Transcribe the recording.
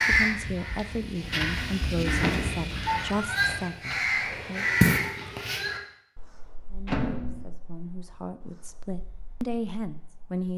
comes here every evening and blows into 7, just 7, okay? Then he weeps as one whose heart would split. One day hence, when he